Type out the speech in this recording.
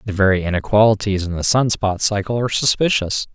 The very inequalities in the sunspot cycle are suspicious.